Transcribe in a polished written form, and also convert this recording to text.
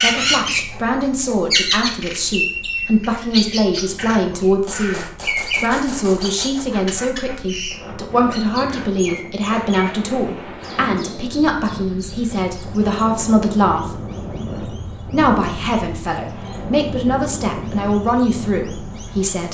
Like a flash, Brandon's sword was out of its sheath, and Buckingham's blade was flying toward the ceiling. Brandon's sword was sheathed again so quickly that one could hardly believe it had been out at all, and, picking up Buckingham's, he said, with a half-smothered laugh, "Now, by heaven, fellow, make but another step, and I will run you through," he said.